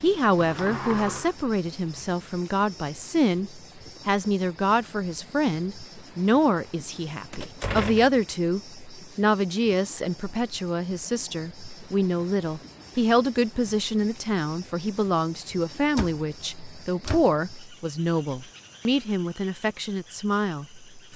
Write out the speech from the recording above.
He, however, who has separated himself from God by sin, has neither God for his friend, nor is he happy. Of the other two, Navigius and Perpetua, his sister, we know little. He held a good position in the town, for he belonged to a family which, though poor, was noble. Meet him with an affectionate smile,